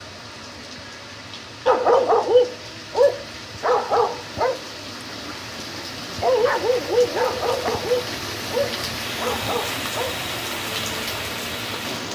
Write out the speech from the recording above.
(no speech)